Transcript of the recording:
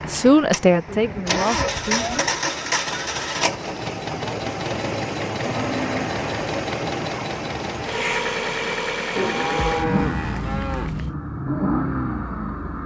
As soon as they had taken the last treatment,